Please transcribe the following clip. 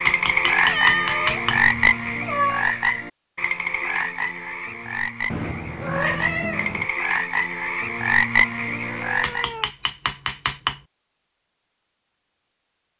(no speech)